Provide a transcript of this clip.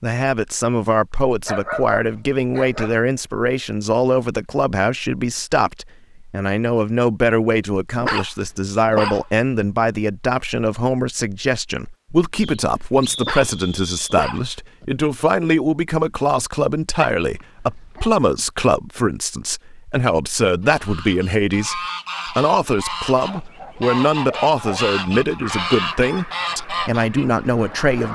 The habits some of our poets have acquired of giving way to their inspirations all over the clubhouse should be stopped, and I know of no better way to accomplish this desirable end than by the adoption of Homer's suggestion. We'll keep it up once the precedent is established, until finally it will become a class club entirely, a plumbers' club, for instance. And how absurd that would be in Hades. An author's club, where none but authors are admitted, is a good thing. And I do not know a tray of